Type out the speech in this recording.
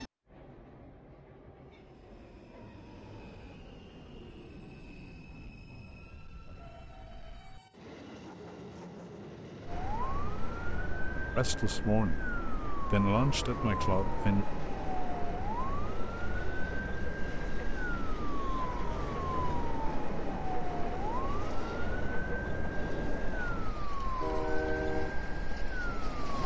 Restless morning, then lunched at my club and